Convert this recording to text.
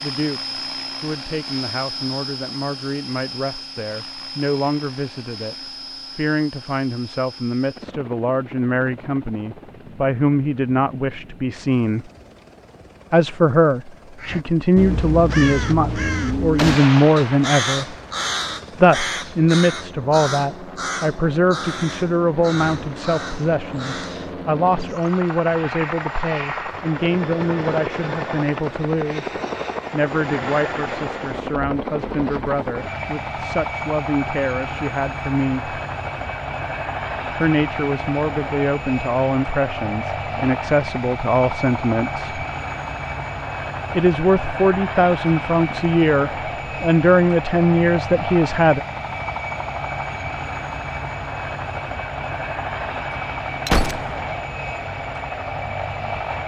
The Duke, who had taken the house in order that Marguerite might rest there, no longer visited it, fearing to find himself in the midst of a large and merry company, by whom he did not wish to be seen. As for her, she continued to love me as much, or even more than ever. Thus, in the midst of all that, I preserved a considerable amount of self-possession. I lost only what I was able to pay, and gained only what I should have been able to lose. Never did wife or sister surround husband or brother with such loving care as she had for me. Her nature was morbidly open to all impressions, inaccessible to all sentiments. It is worth 40,000 francs a year, and during the 10 years that he has had it,